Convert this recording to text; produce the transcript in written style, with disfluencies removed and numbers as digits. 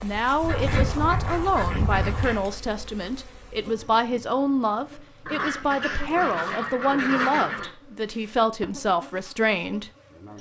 Now it was not alone by the colonel's testament, it was by his own love, it was by the peril of the one he loved, that he felt himself restrained.